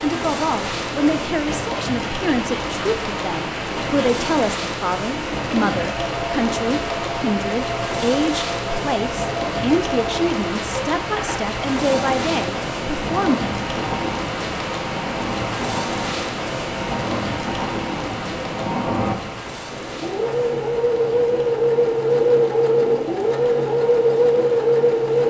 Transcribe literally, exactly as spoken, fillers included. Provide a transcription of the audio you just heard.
And above all, when they carry such an appearance of truth with them, for they tell us the father, mother, country, kindred, age, place, and the achievements, step by step and day by day, performed by the people.